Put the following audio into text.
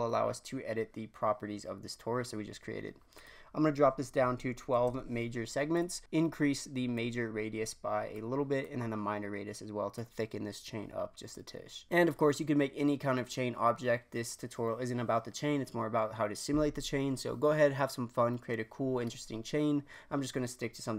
allow us to edit the properties of this torus that we just created. I'm going to drop this down to 12 major segments, increase the major radius by a little bit, and then the minor radius as well to thicken this chain up just a tish. And of course, you can make any kind of chain object. This tutorial isn't about the chain, it's more about how to simulate the chain. So go ahead, have some fun, create a cool, interesting chain. I'm just going to stick to something